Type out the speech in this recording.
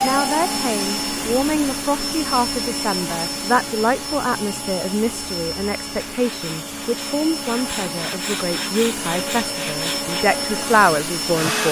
Now there came, warming the frosty heart of December, that delightful atmosphere of mystery and expectation which forms one pleasure of the great Yuletide festival. Decked with flowers was born forth.